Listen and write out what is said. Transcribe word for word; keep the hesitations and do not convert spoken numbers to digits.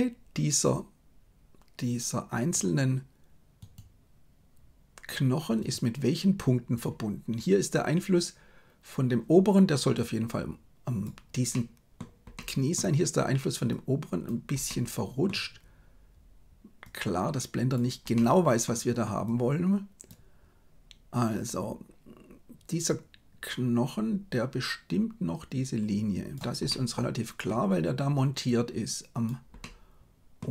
dieser, dieser einzelnen Knochen ist mit welchen Punkten verbunden. Hier ist der Einfluss von dem oberen, der sollte auf jeden Fall am diesen Knie sein. Hier ist der Einfluss von dem oberen ein bisschen verrutscht. Klar, dass Blender nicht genau weiß, was wir da haben wollen. Also, dieser Knochen, der bestimmt noch diese Linie. Das ist uns relativ klar, weil der da montiert ist am